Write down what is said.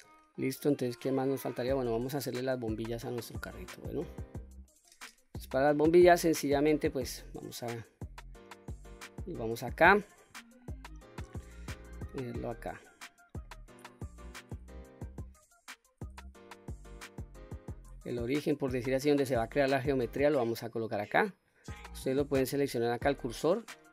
Listo, entonces ¿qué más nos faltaría? Bueno, vamos a hacerle las bombillas a nuestro carrito. Bueno, pues para las bombillas sencillamente pues vamos acá, ponerlo acá. El origen, por decir así, donde se va a crear la geometría, lo vamos a colocar acá. Ustedes lo pueden seleccionar acá el cursor